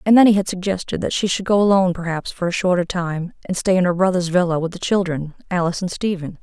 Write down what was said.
and then he had suggested that she should go alone perhaps for a shorter time and stay in her brother's villa with the children, Alice and Stephen.